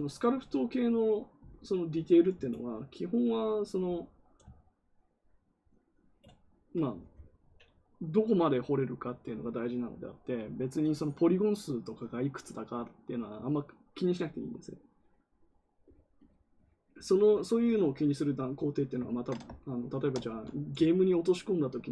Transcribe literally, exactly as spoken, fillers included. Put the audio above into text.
スカルプト系のそのディテールっていうのは、基本はその、まあ、どこまで掘れるかっていうのが大事なのであって、別にそのポリゴン数とかがいくつだかっていうのはあんま気にしなくていいんですよ。そのそういうのを気にする工程っていうのはまた、あの例えばじゃあゲームに落とし込んだとき